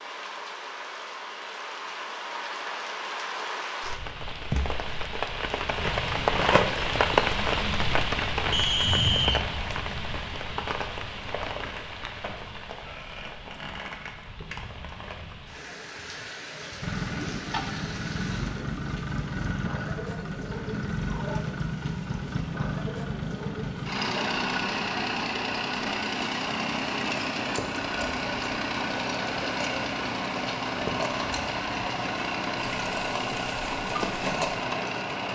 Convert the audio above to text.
(no speech)